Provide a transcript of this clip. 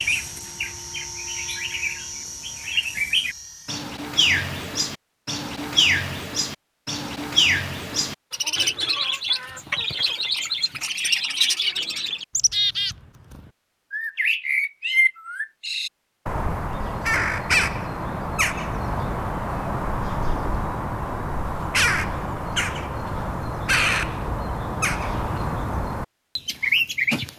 (no speech)